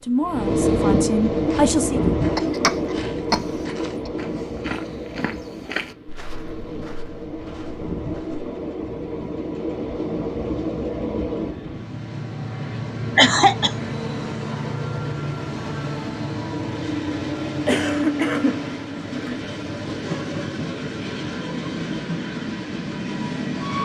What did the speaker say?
Tomorrow, Sir Fantine, I shall see you.